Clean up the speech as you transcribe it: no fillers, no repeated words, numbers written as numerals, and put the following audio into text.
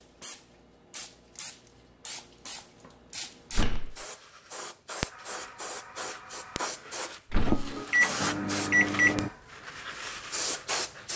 (no speech)